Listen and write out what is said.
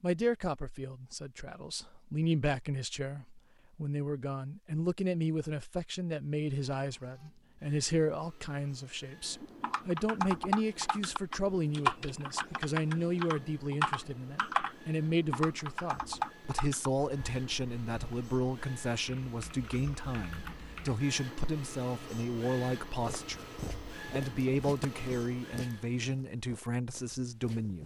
"My dear Copperfield," said Traddles, leaning back in his chair when they were gone, and looking at me with an affection that made his eyes red, and his hair all kinds of shapes, "I don't make any excuse for troubling you with business, because I know you are deeply interested in it, and it may divert your thoughts." But his sole intention in that liberal concession was to gain time, till he should put himself in a warlike posture, and be able to carry an invasion into Francis's dominion.